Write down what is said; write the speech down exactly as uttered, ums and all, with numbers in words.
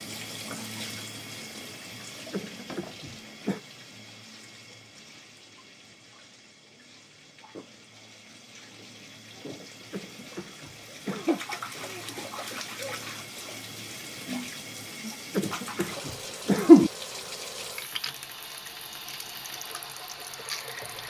(no speech)